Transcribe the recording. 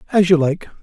As you like.